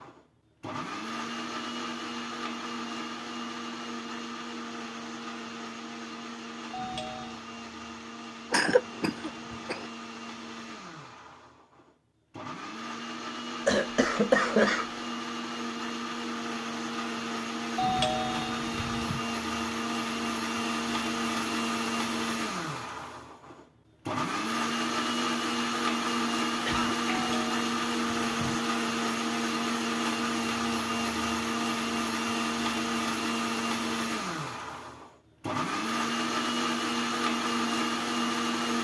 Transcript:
(no speech)